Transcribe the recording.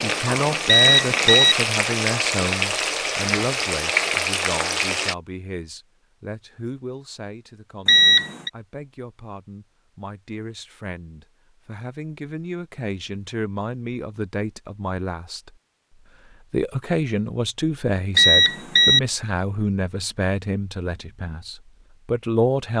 You cannot bear the thoughts of having less home, and love grace is resolved you shall be his. Let who will say to the contrary. I beg your pardon, my dearest friend, for having given you occasion to remind me of the date of my last. The occasion was too fair, he said, for Miss Howe, who never spared him to let it pass. But Lord help